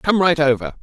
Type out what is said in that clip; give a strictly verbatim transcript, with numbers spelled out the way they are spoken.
Come right over.